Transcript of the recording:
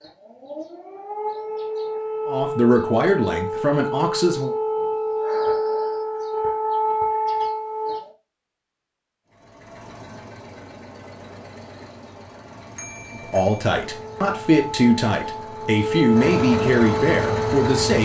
Off the required length from an ox's all tight, not fit too tight. A few may be carried bare for the sake